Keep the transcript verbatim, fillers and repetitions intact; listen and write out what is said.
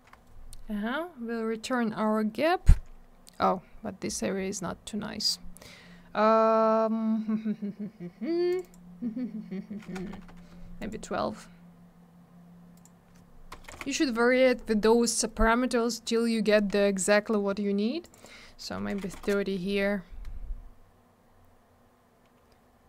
Uh-huh. We'll return our gap. Oh, but this area is not too nice. Um, maybe twelve. You should vary it with those parameters till you get the exactly what you need. So maybe thirty here.